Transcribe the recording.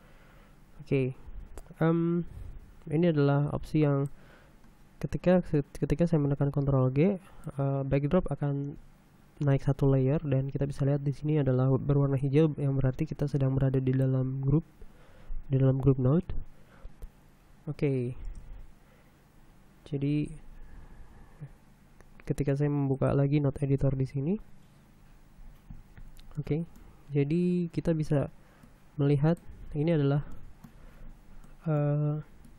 Oke. Ini adalah opsi yang ketika saya menekan Ctrl G, backdrop akan naik 1 layer, dan kita bisa lihat di sini adalah berwarna hijau, yang berarti kita sedang berada di dalam grup node. Oke. Jadi ketika saya membuka lagi node editor di sini, oke, jadi kita bisa melihat ini adalah